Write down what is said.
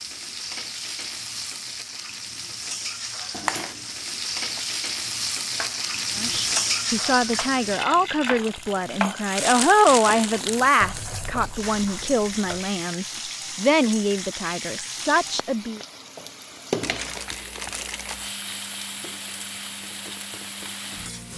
He saw the tiger all covered with blood and cried, "Oh-ho! I have at last caught the one who kills my lambs." Then he gave the tiger such a beat.